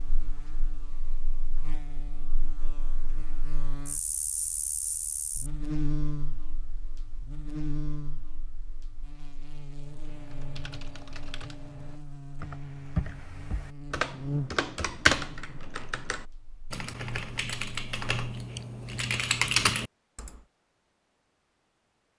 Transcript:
(no speech)